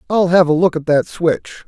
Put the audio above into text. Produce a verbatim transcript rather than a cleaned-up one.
I'll have a look at that switch.